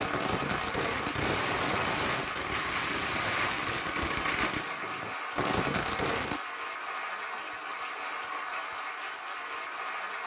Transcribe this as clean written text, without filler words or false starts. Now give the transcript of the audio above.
(no speech)